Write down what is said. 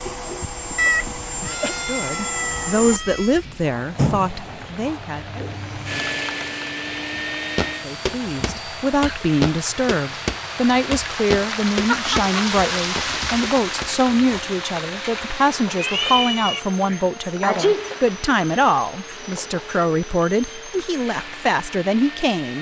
Understood. Those that lived there thought they had everything they wanted, as they pleased, without being disturbed. The night was clear, the moon shining brightly, and the boats so near to each other that the passengers were calling out from one boat to the other. "Good time at all," Mr. Crow reported. "He left faster than he came."